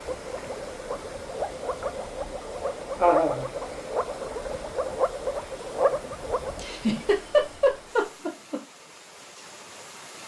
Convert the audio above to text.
(no speech)